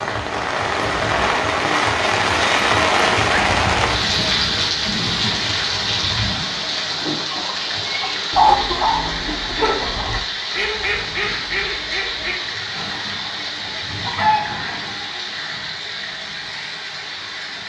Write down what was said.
(no speech)